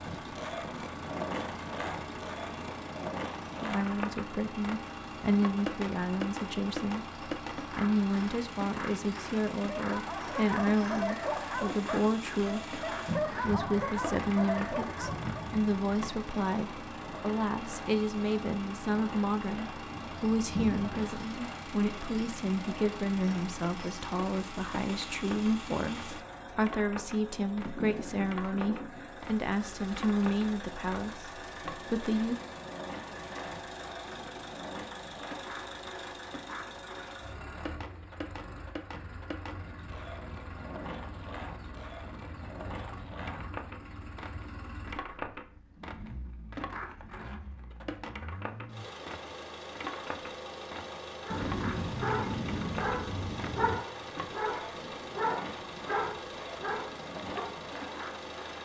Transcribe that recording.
The islands of britain and the three islands adjacent and he went as far as a tier over in ireland where the boar-truith was with the 7 young-pigs and the voice replied alas it is mabon the son of modron who is here imprisoned when it pleased him he could render himself as tall as the highest tree in the forest. Arthur received him with great ceremony and asked him to remain at the palace, but the youth